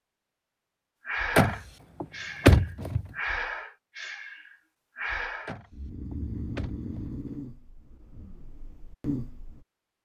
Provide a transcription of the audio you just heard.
(no speech)